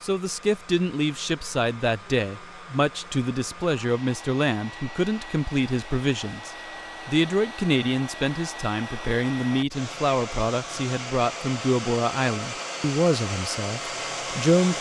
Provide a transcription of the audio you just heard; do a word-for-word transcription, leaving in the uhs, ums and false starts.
So the skiff didn't leave shipside that day, much to the displeasure of Mister Land, who couldn't complete his provisions. The adroit Canadian spent his time preparing the meat and flour products he had brought from Gueboroa Island. He was of himself. Joan